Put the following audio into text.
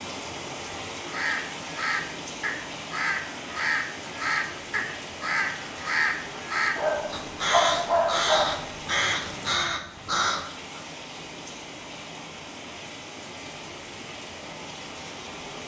(no speech)